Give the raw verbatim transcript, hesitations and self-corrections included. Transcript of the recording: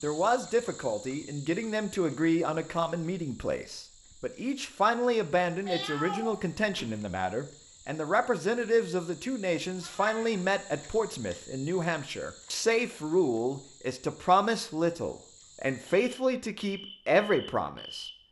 There was difficulty in getting them to agree on a common meeting place, but each finally abandoned its original contention in the matter, and the representatives of the two nations finally met at Portsmouth in New Hampshire. Safe rule is to promise little, and faithfully to keep every promise.